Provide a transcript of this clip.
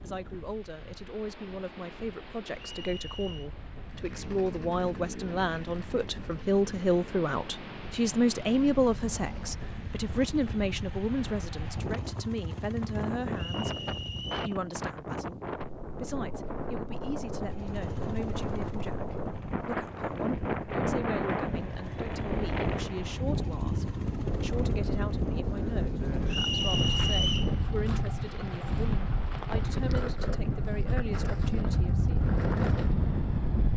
As I grew older, it had always been one of my favourite projects to go to Cornwall, to explore the wild western land on foot from hill to hill throughout. She is the most amiable of her sex, but if written information of a woman's residence directed to me fell into her hands... You understand, Basil. Besides, it will be easy to let me know the moment you hear from Jack. Look out, young one. Don't say where you're going, and don't tell me, for she is sure to ask, and sure to get it out of me if I know, or perhaps rather to say, if we're interested in the young woman. I determined to take the very earliest opportunity of seeing her.